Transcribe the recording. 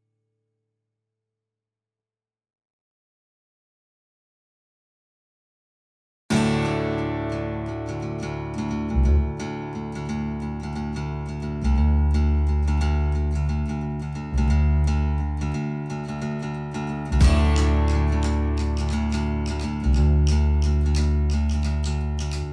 (no speech)